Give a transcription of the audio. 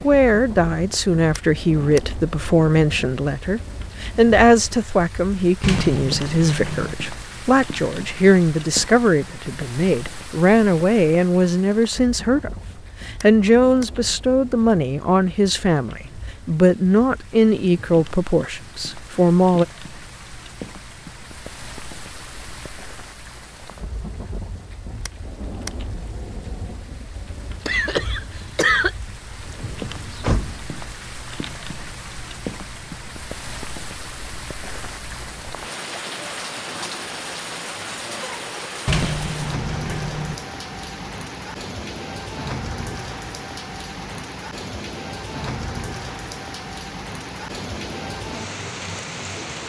Ware died soon after he writ the before-mentioned letter, and as to Thwackum, he continues at his vicarage. Black George, hearing the discovery that had been made, ran away and was never since heard of, and Jones bestowed the money on his family, but not in equal proportions, for Molly